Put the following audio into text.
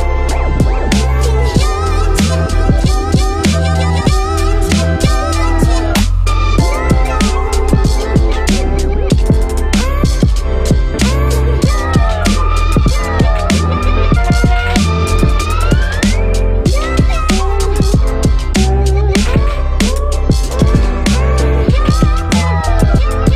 (no speech)